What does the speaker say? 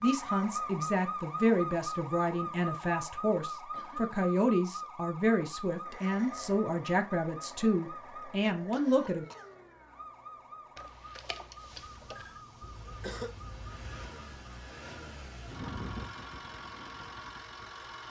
These hunts exact the very best of riding and a fast horse, for coyotes are very swift, and so are jackrabbits too. And one look at a